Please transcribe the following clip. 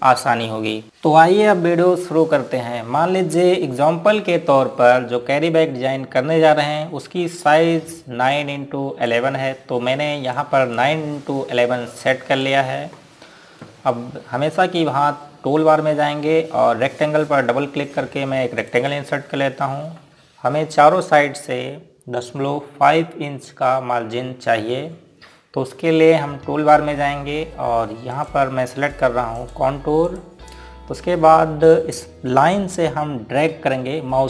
आसानी होगी। तो आइए अब वीडियो शुरू करते हैं। मान लीजिए एग्जाम्पल के तौर पर जो कैरी बैग डिज़ाइन करने जा रहे हैं उसकी साइज़ 9x11 है। तो मैंने यहाँ पर 9x11 सेट कर लिया है। अब हमेशा की वहाँ टूल बार में जाएंगे और रेक्टेंगल पर डबल क्लिक करके मैं एक रेक्टेंगल इंसर्ट कर लेता हूँ। हमें चारों साइड से 0.5 इंच का मार्जिन चाहिए। तो उसके लिए हम टूल बार में जाएंगे और यहाँ पर मैं सेलेक्ट कर रहा हूँ कॉन्टूर। उसके बाद इस लाइन से हम ड्रैग करेंगे माउस